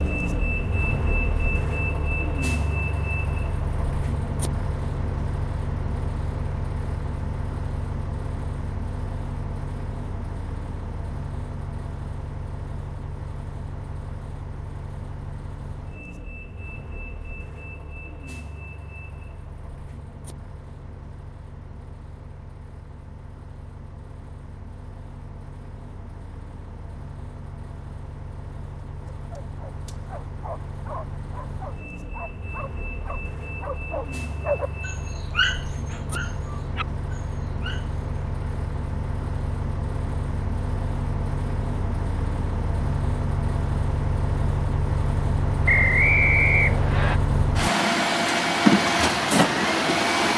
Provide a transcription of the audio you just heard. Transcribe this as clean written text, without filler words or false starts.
(no speech)